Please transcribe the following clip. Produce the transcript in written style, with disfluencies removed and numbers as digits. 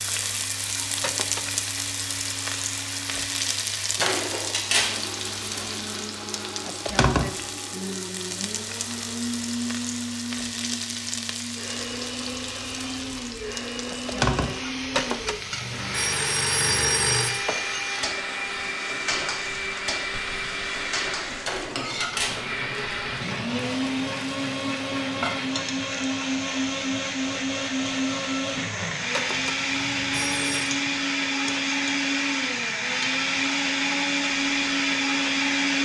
(no speech)